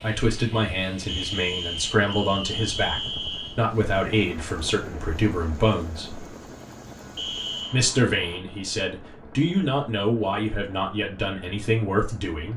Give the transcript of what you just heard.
I twisted my hands in his mane and scrambled onto his back, not without aid from certain protuberant bones. "Mr. Vane," he said, "do you not know why you have not yet done anything worth doing?